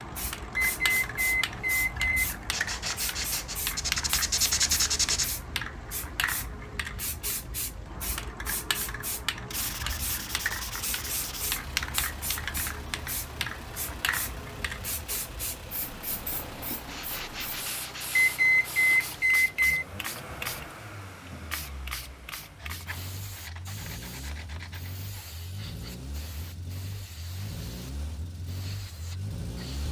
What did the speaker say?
(no speech)